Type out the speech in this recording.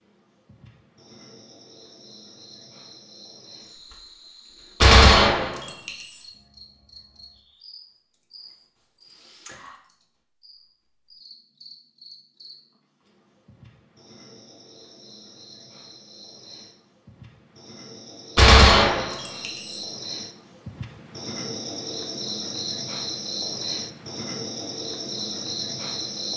(no speech)